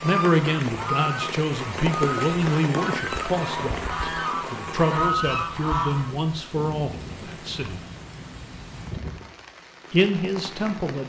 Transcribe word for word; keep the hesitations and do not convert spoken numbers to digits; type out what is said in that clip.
Never again would God's chosen people willingly worship false gods, for the troubles had cured them once for all of that sin. In his temple at